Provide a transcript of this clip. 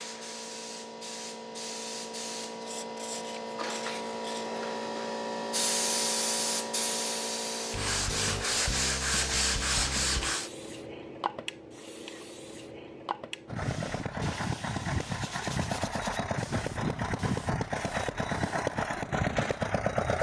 (no speech)